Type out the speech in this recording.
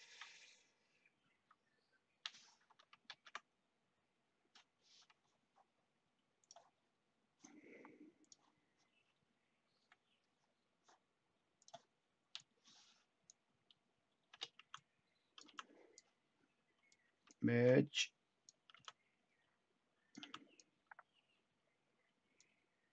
Merge.